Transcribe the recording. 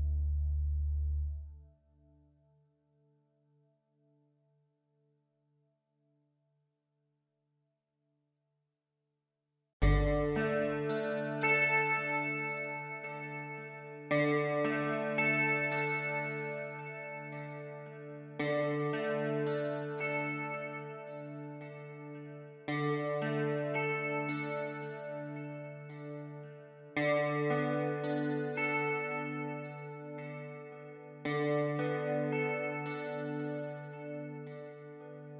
(no speech)